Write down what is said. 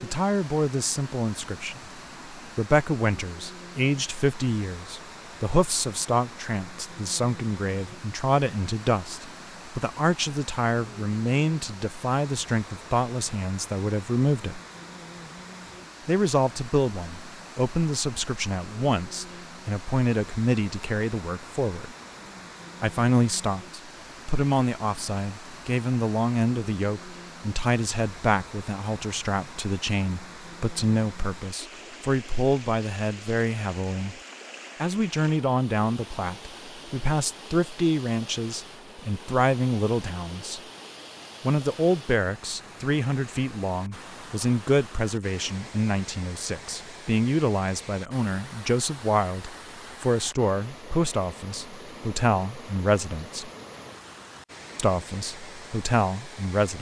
The tire bore this simple inscription: Rebecca Winters, aged 50 years. The hoofs of stock tramped the sunken grave and trod it into dust, but the arch of the tire remained to defy the strength of thoughtless hands that would have removed it. They resolved to build one, opened the subscription at once, and appointed a committee to carry the work forward. I finally stopped, put him on the offside, gave him the long end of the yoke, and tied his head back with a halter strap to the chain, but to no purpose, for he pulled by the head very heavily. As we journeyed on down the Platte, we passed thrifty ranches and thriving little towns. One of the old barracks, 300 feet long, was in good preservation in 1906, being utilized by the owner, Joseph Wild, for a store, post office, hotel, and residence.